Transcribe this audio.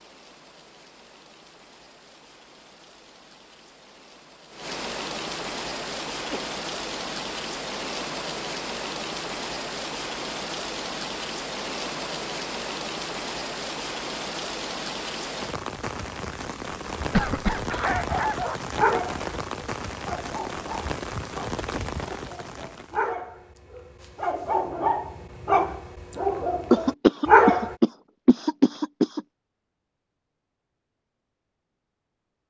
(no speech)